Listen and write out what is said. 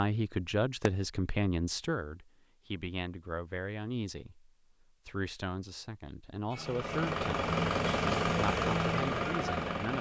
he could judge that his companions stirred, he began to grow very uneasy. Threw stones a second, and also a third time, not comprehending the reason that none